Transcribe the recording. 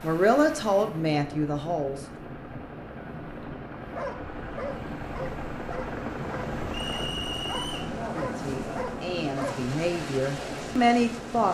Marilla told Matthew the holes. And behavior. Many thought